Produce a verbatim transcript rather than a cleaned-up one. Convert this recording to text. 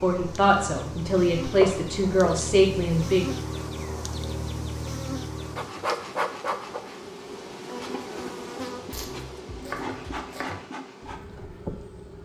Or he thought so, until he had placed the two girls safely in the big...